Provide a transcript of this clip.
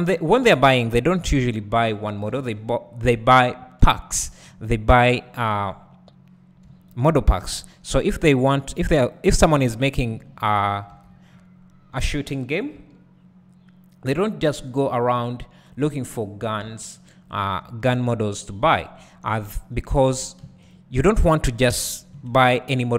When they're buying, they don't usually buy one model. They buy packs. They buy model packs. So if someone is making a shooting game, they don't just go around looking for guns, gun models to buy, because you don't want to just buy any model